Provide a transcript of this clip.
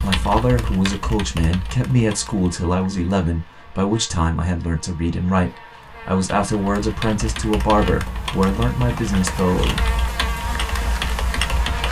My father, who was a coachman, kept me at school till I was 11, by which time I had learnt to read and write. I was afterwards apprenticed to a barber, where I learnt my business thoroughly.